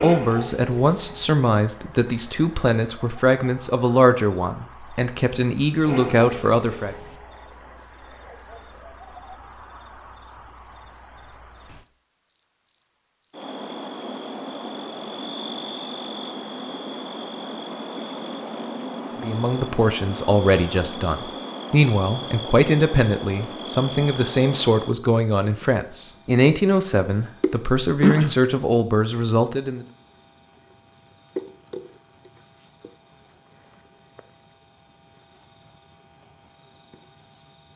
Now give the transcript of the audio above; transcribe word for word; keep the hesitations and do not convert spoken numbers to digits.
Olbers at once surmised that these two planets were fragments of a larger one, and kept an eager lookout for other fragments. Be among the portions already just done. Meanwhile, and quite independently, something of the same sort was going on in France. In eighteen oh seven, the persevering search of Olbers resulted in the